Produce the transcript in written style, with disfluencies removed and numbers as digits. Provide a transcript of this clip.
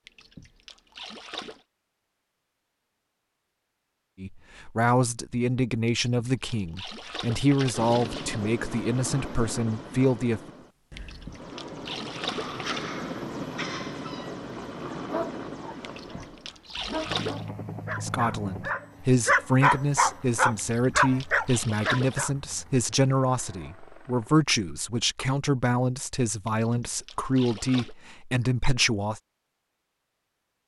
roused the indignation of the king, and he resolved to make the innocent person feel the effect. Scotland. His frankness, his sincerity, his magnificence, his generosity were virtues which counterbalanced his violence, cruelty, and impetuosity.